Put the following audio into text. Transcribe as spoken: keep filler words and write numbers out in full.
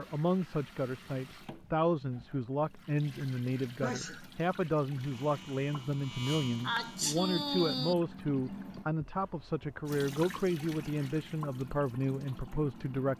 among such gutter snipes, thousands whose luck ends in the native gutter, half a dozen whose luck lands them into millions, one or two at most who, on the top of such a career, go crazy with the ambition of the parvenu and propose to direct